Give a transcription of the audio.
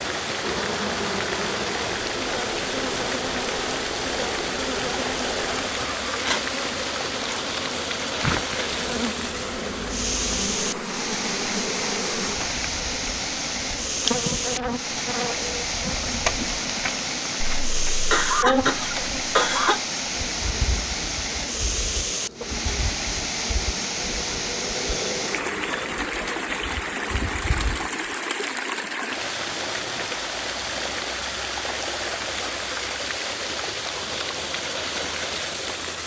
(no speech)